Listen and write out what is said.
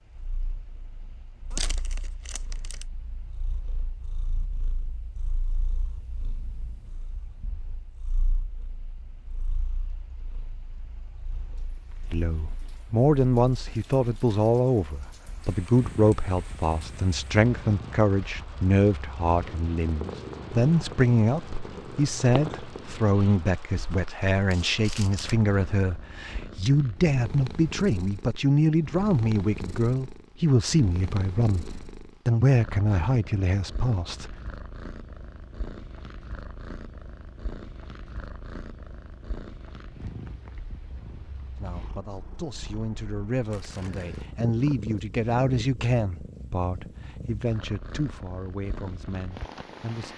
Lo, more than once he thought it was all over, but the good rope held fast, and strength and courage nerved heart and limbs. Then, springing up, he said, throwing back his wet hair and shaking his finger at her, "You dared not betray me, but you nearly drowned me, wicked girl. He will see me if I run. Then where can I hide till he has passed?" "But I'll toss you into the river someday and leave you to get out as you can." But he ventured too far away from his men and was